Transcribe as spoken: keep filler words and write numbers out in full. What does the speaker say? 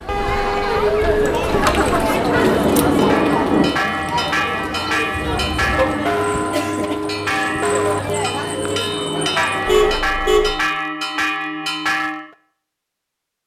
(no speech)